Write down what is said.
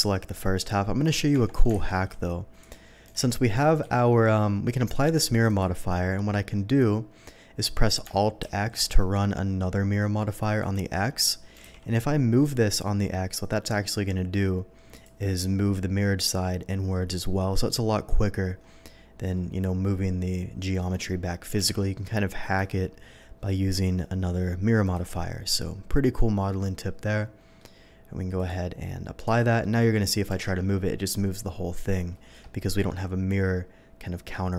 select the first half. I'm going to show you a cool hack though. Since we have our, we can apply this mirror modifier, and what I can do is press Alt-X to run another mirror modifier on the X. And if I move this on the X, what that's actually going to do is move the mirrored side inwards as well. So it's a lot quicker than, you know, moving the geometry back physically. You can kind of hack it by using another mirror modifier. So pretty cool modeling tip there. And we can go ahead and apply that. And now you're going to see if I try to move it, it just moves the whole thing because we don't have a mirror kind of counter